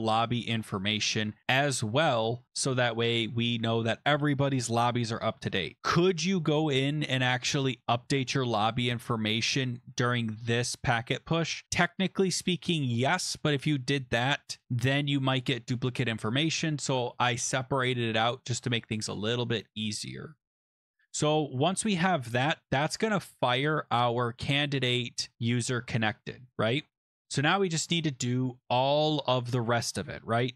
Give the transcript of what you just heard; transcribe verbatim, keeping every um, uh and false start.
lobby information as well, so that way we know that everybody's lobbies are up to date. Could you go in and actually update your lobby information during this packet push? Technically speaking, yes, but if you did that, then you might get duplicate information. So I separated it out just to make things a little bit easier. So once we have that, that's going to fire our candidate user connected, right? So now we just need to do all of the rest of it, right?